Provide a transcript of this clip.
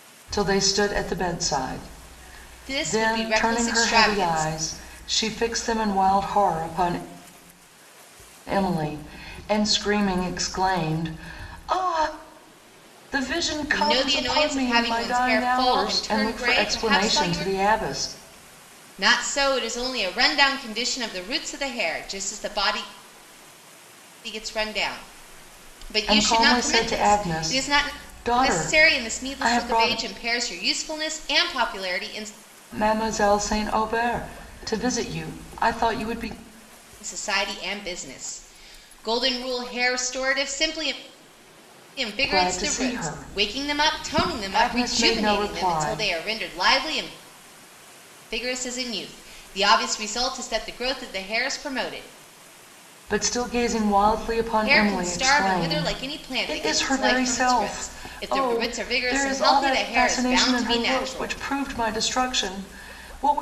till they stood at the bedside. This then, would be turning her heavy eyes, she fixed them in wild horror upon Emily, and screaming exclaimed, "Ah! The vision comes upon me in my dying hours," and looked for explanation to the abbess. Not so, it is only a rundown condition of the roots of the hair, just as the body gets run down. But you should not permit this. It is not necessary, and this needless look of age impairs your usefulness and popularity in Mademoiselle St. Aubert to visit you. I thought you would be society and business. Golden Rule Hair Restorative simply invigorates the roots, waking them up, toning them up, rejuvenating them until they are rendered lively and vigorous as in youth. The obvious result is that the growth of the hair is promoted. But still gazing wildly upon Emily, exclaimed, "Hair can starve and wither like any plant. It is her very self. If the roots are vigorous and healthy, the hair is bound to be natural." Which proved my destruction.